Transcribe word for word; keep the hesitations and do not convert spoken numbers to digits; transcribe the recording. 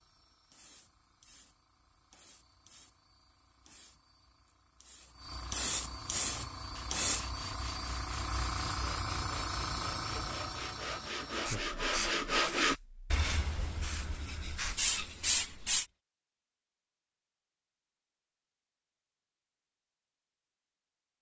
(no speech)